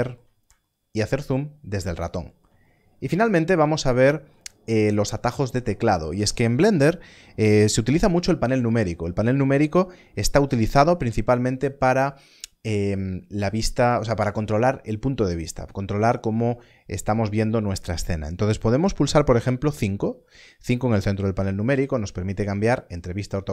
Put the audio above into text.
y hacer zoom desde el ratón. Y finalmente vamos a ver los atajos de teclado, y es que en Blender se utiliza mucho el panel numérico. El panel numérico está utilizado principalmente para la vista, o sea, para controlar el punto de vista, controlar cómo estamos viendo nuestra escena. Entonces podemos pulsar, por ejemplo, 5 en el centro del panel numérico, nos permite cambiar entre vista ortogónica